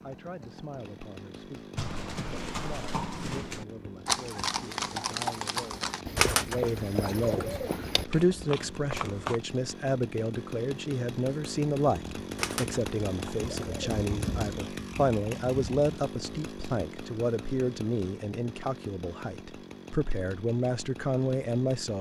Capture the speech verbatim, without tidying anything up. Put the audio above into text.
I tried to smile upon her sweetness, but the smile, drifting over my forehead and dying away, a wave on my nose, produced an expression of which Miss Abigail declared she had never seen the like, excepting on the face of a Chinese idol. Finally, I was led up a steep plank to what appeared to me an incalculable height, prepared when Master Conway and myself